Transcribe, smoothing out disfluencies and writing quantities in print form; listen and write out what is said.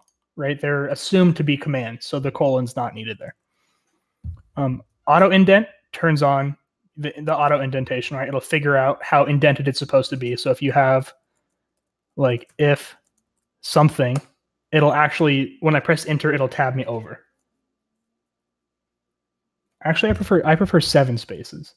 right? They're assumed to be commands, so the colon's not needed there. Auto indent turns on the auto indentation, right? It'll figure out how indented it's supposed to be. So if you have like if something, it'll actually, when I press enter, it'll tab me over. Actually, I prefer 7 spaces.